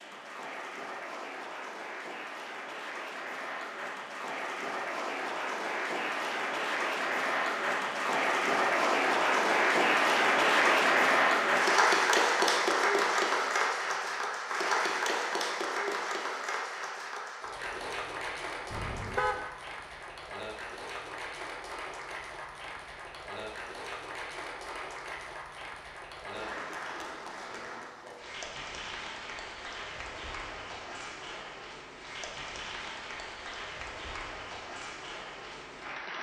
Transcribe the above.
(no speech)